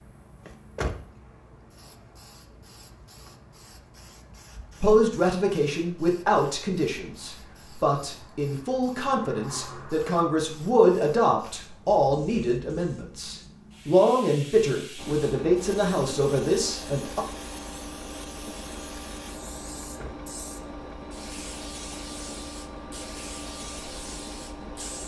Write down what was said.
Opposed ratification without conditions, but in full confidence that Congress would adopt all needed amendments. Long and bitter were the debates in the House over this and